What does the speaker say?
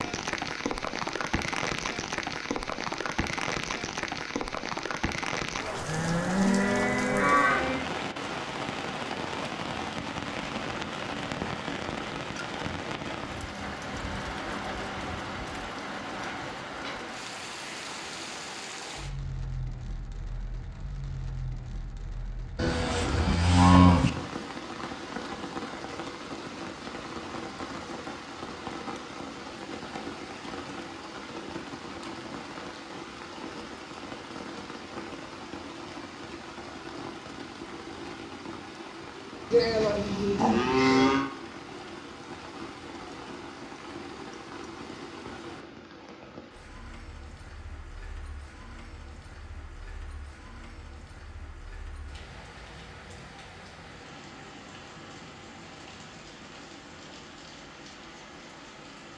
(no speech)